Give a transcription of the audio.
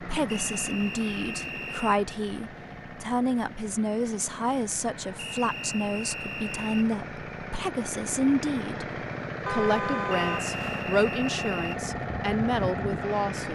"Pegasus indeed," cried he, turning up his nose as high as such a flat nose could be turned up. "Pegasus indeed." Collected rents, wrote insurance, and meddled with lawsuits.